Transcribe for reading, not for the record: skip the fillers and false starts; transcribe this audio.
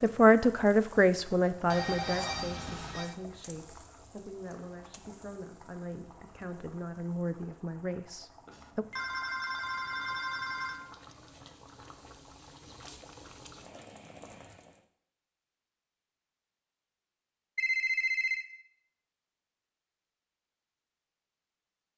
Therefore I took heart of grace when I thought of my dark face and sparkling shape, hoping that when I should be grown up I might be counted not unworthy of my race.